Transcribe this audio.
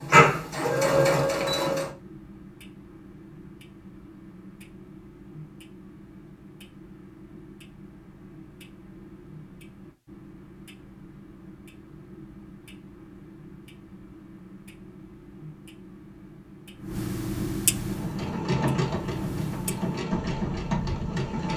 (no speech)